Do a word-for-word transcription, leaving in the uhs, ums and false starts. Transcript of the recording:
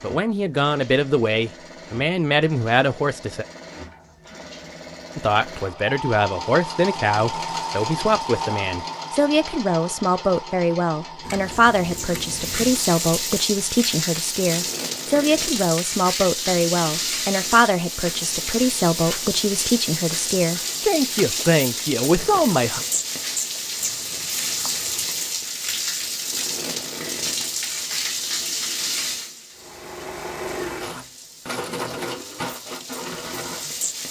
But when he had gone a bit of the way, a man met him who had a horse to sell. He thought 'twas better to have a horse than a cow, so he swapped with the man. Sylvia could row a small boat very well, and her father had purchased a pretty sailboat which he was teaching her to steer. Sylvia could row a small boat very well, and her father had purchased a pretty sailboat which he was teaching her to steer. Thank you, thank you, with all my heart.